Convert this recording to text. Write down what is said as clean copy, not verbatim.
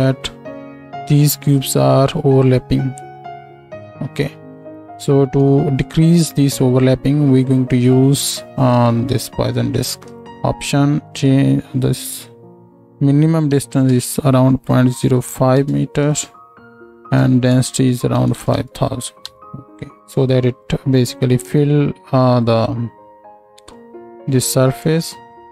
that these cubes are overlapping. Okay, so to decrease this overlapping, we're going to use this Poisson disk option. Change this minimum distance is around 0.05 meters and density is around 5000. Okay, so that it basically fill this surface.